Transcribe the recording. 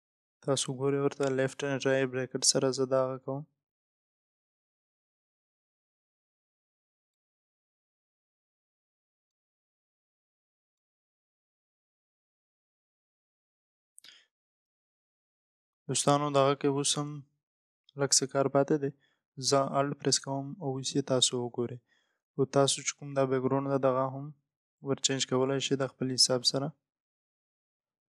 تاسو ګورئ ورته لیفټ اینډ رایټ بریکټ سره زه دغه کوم. دوستانو دغه کې اوس هم لږ څه کار پاتې دی. زه الټ پریس کوم او اوس یې تاسو وګورئ. او تاسو چې کوم دا بیکګراوند ده دغه هم ور چینج کولی شئ د خپل حساب سره.